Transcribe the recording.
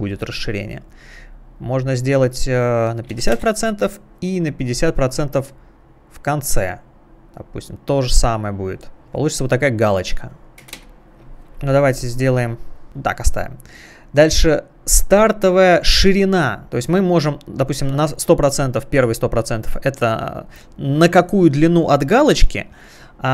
будет расширение. Можно сделать на 50% и на 50% в конце. Допустим, то же самое будет. Получится вот такая галочка. Ну, давайте сделаем... Так, оставим. Дальше стартовая ширина. То есть мы можем, допустим, на 100%, первые 100% это на какую длину от галочки,